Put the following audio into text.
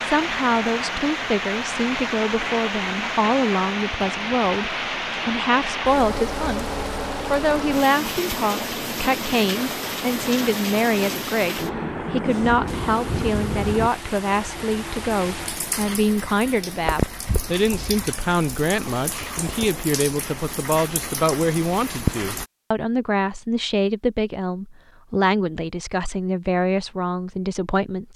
Somehow those twin figures seemed to go before them all along the pleasant road, and half spoiled his fun. For though he laughed and talked, cut cane, and seemed as merry as a grig, he could not help feeling that he ought to have asked leave to go, and been kinder to Bab. They didn't seem to pound Grant much, and he appeared able to put the ball just about where he wanted to. Out on the grass in the shade of the big elm, languidly discussing their various wrongs and disappointments.